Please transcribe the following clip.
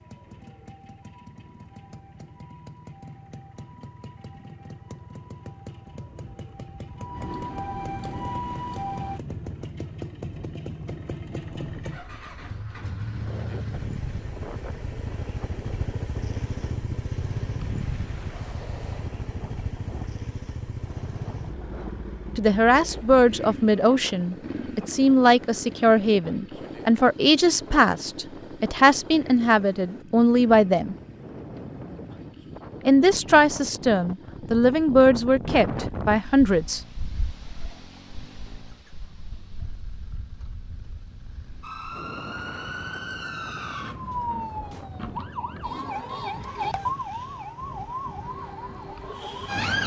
To the harassed birds of mid-ocean, it seemed like a secure haven, and for ages past, it has been inhabited only by them. In this tri-system, the living birds were kept by hundreds.